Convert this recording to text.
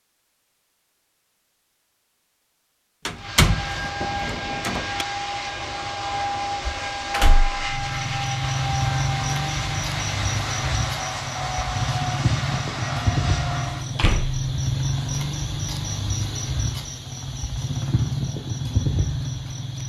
(no speech)